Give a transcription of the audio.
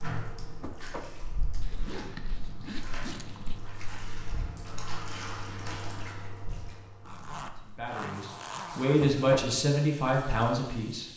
Batteries weighed as much as 75 pounds apiece.